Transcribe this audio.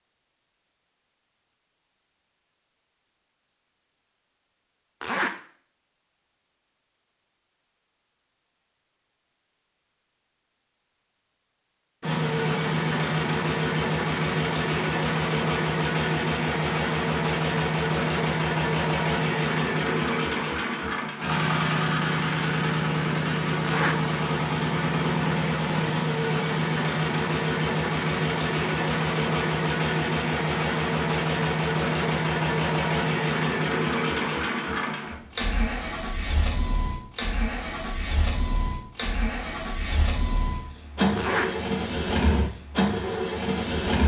(no speech)